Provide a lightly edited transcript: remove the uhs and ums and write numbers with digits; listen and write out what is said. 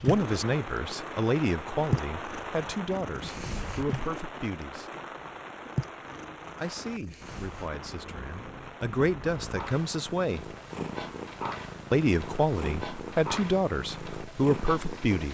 One of his neighbors, a lady of quality, had 2 daughters, who were perfect beauties. "I see," replied Sister Anne, "a great dust that comes this way." The lady of quality had 2 daughters, who were perfect beauties.